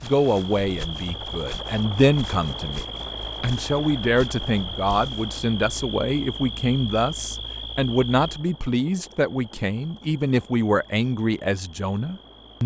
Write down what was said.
Go away and be good, and then come to me. And shall we dare to think God would send us away if we came thus, and would not be pleased that we came, even if we were angry as Jonah?